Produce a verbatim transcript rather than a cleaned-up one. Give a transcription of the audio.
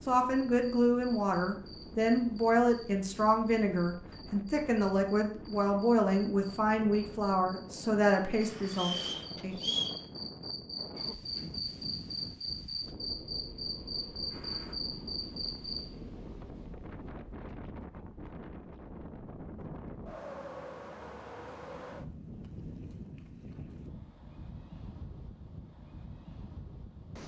Soften good glue in water, then boil it in strong vinegar and thicken the liquid while boiling with fine wheat flour so that a paste results.